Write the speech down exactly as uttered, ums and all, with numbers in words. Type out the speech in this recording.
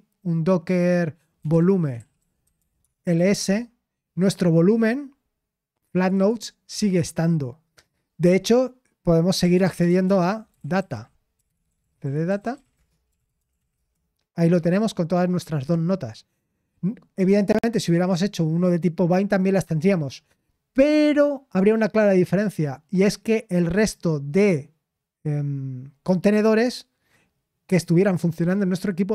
un docker volume ls, nuestro volumen Flatnodes sigue estando. De hecho, podemos seguir accediendo a data. cd data. Ahí lo tenemos con todas nuestras dos notas. Evidentemente, si hubiéramos hecho uno de tipo bind también las tendríamos. Pero habría una clara diferencia. Y es que el resto de eh, contenedores que estuvieran funcionando en nuestro equipo